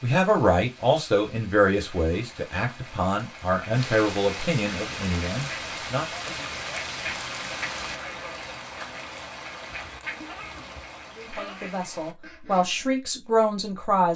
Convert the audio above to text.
We have a right also in various ways to act upon our unfavorable opinion of anyone, not part of the vessel, while shrieks, groans, and cries